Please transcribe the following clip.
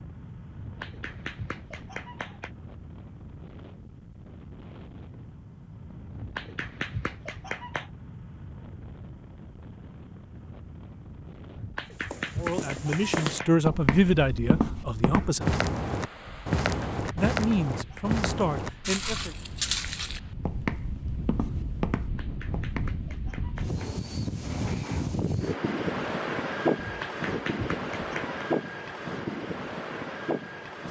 Moral admonition stirs up a vivid idea of the opposite. That means, from the start, an effort.